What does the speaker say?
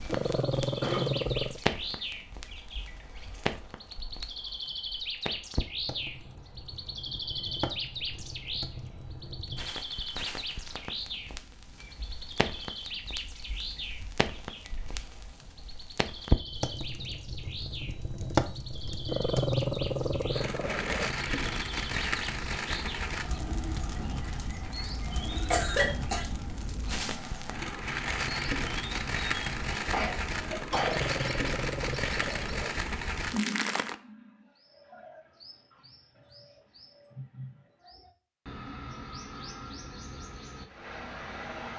(no speech)